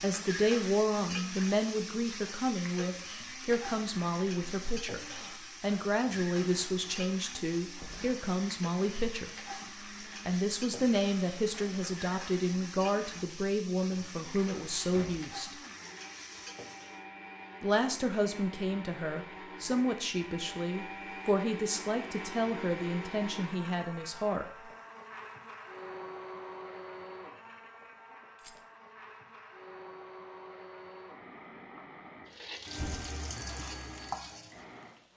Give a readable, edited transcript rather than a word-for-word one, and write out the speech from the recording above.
As the day wore on, the men would greet her coming with, "Here comes Molly with her pitcher," and gradually this was changed to, "Here comes Molly Pitcher," and this was the name that history has adopted in regard to the brave woman for whom it was so used. At last her husband came to her, somewhat sheepishly, for he disliked to tell her the intention he had in his heart.